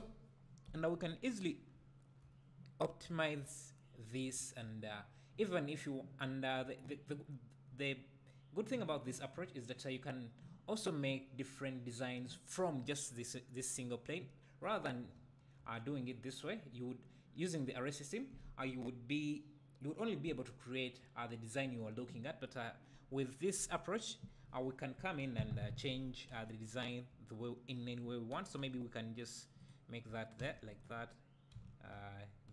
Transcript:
And now we can easily optimize this, and even if you, and the good thing about this approach is that you can also make different designs from just this single plane. Rather than doing it this way, you would, using the array system, you would only be able to create the design you are looking at. But with this approach, we can come in and change the design the way, in any way we want. So maybe we can just make that there like that.